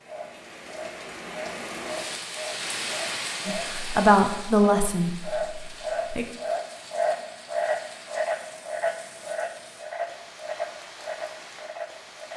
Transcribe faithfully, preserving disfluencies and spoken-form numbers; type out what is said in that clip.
about the lesson. Like,